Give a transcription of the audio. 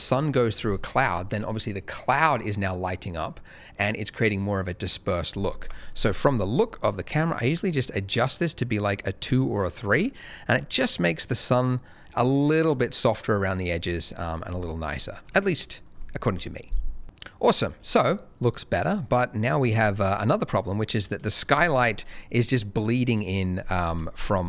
sun goes through a cloud, then obviously the cloud is now lighting up and it's creating more of a dispersed look. So from the look of the camera, I usually just adjust this to be like a 2 or a 3, and it just makes the sun a little bit softer around the edges and a little nicer, at least according to me. Awesome. So looks better, but now we have another problem, which is that the skylight is just bleeding in from